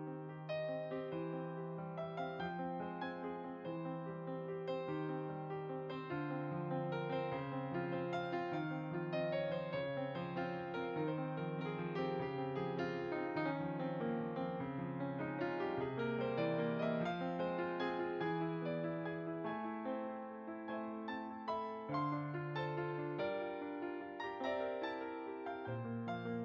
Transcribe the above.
(no speech)